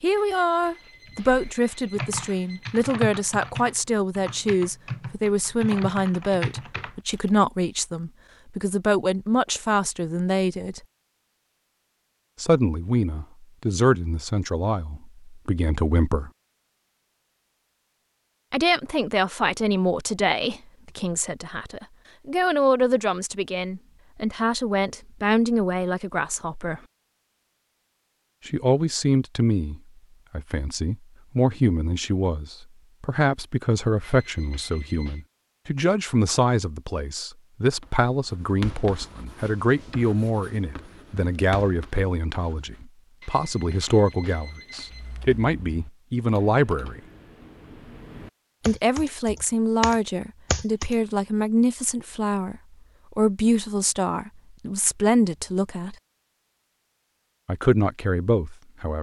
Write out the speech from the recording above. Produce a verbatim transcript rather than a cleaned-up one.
Here we are! The boat drifted with the stream. Little Gerda sat quite still without shoes, for they were swimming behind the boat, but she could not reach them, because the boat went much faster than they did. Suddenly Weena, deserted in the central aisle, began to whimper. I don't think they'll fight any more today, the king said to Hatter. Go and order the drums to begin. And Hatter went, bounding away like a grasshopper. She always seemed to me, I fancy, more human than she was, perhaps because her affection was so human. To judge from the size of the place, this palace of green porcelain had a great deal more in it than a gallery of paleontology, possibly historical galleries. It might be even a library. And every flake seemed larger and appeared like a magnificent flower, or a beautiful star. It was splendid to look at. I could not carry both,